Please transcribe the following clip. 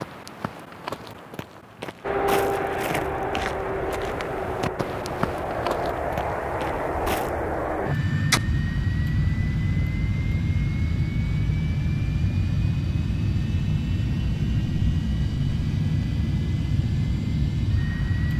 (no speech)